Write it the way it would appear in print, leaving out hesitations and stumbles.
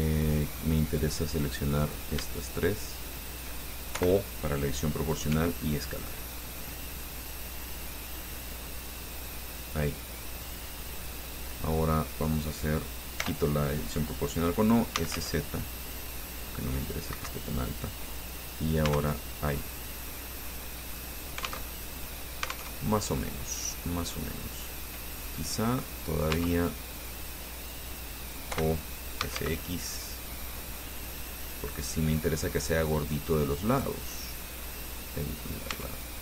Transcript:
me interesa seleccionar estas tres, o para la edición proporcional y escalar. Ahí. Ahora vamos a hacer, quito la edición proporcional con O, SZ, que no me interesa que esté tan alta, y ahora ahí. Más o menos. Quizá todavía O, SX, porque sí me interesa que sea gordito de los lados.